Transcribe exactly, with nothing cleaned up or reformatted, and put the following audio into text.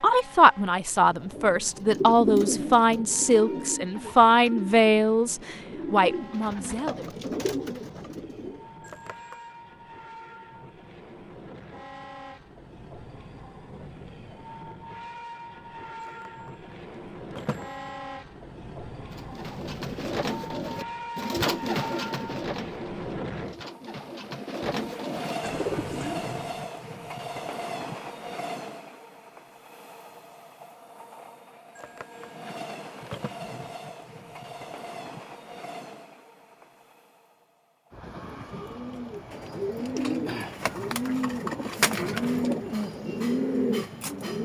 I thought when I saw them first that all those fine silks and fine veils... Why, Mamselle...